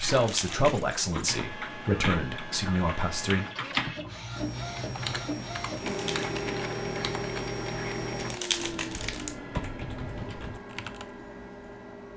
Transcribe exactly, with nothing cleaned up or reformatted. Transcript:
Yourselves the trouble, Excellency, returned Signor Pastry.